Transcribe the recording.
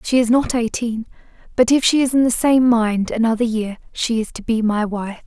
She is not 18, but if she is in the same mind another year, she is to be my wife.